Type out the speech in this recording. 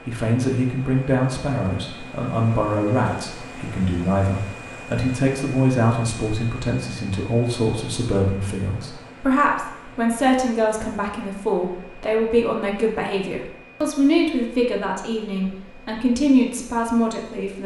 He feigns that he can bring down sparrows and unburrow rats. He can do neither, and he takes the boys out on sporting pretences into all sorts of suburban fields. Perhaps, when certain girls come back in the fall, they will be on their good behaviour. He was renewed with vigour that evening, and continued spasmodically for